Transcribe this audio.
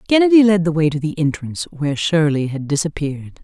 Kennedy led the way to the entrance, where Shirley had disappeared.